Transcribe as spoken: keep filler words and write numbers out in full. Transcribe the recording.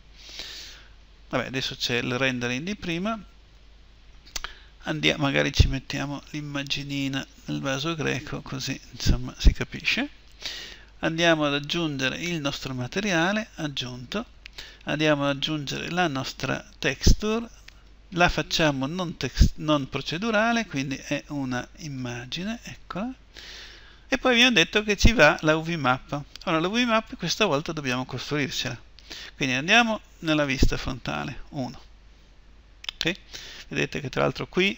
Vabbè, adesso c'è il rendering di prima. Andiamo, magari ci mettiamo l'immaginina nel vaso greco, così insomma si capisce. Andiamo ad aggiungere il nostro materiale aggiunto, andiamo ad aggiungere la nostra texture, la facciamo non, text, non procedurale, quindi è una immagine, eccola, e poi abbiamo detto che ci va la U V map. Ora la U V map questa volta dobbiamo costruircela, quindi andiamo nella vista frontale uno, ok? Vedete che tra l'altro qui